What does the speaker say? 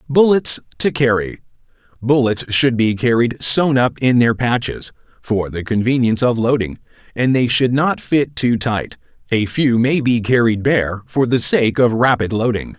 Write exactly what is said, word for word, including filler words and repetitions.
Bullets to carry. Bullets should be carried sewn up in their patches for the convenience of loading, and they should not fit too tight. A few may be carried bare for the sake of rapid loading.